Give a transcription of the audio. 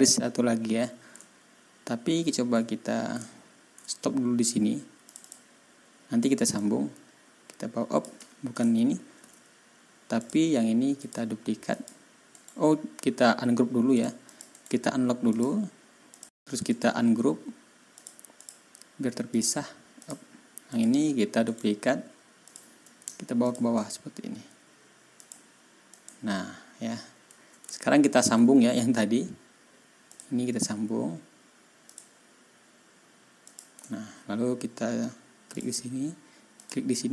Satu lagi ya, tapi coba kita stop dulu di sini, nanti kita sambung, kita bawa bukan ini, tapi yang ini kita duplikat. Kita ungroup dulu ya, kita unlock dulu, terus kita ungroup biar terpisah. Yang ini kita duplikat, kita bawa ke bawah seperti ini. Nah ya, sekarang kita sambung ya, yang tadi ini kita sambung. Nah, lalu kita klik di sini,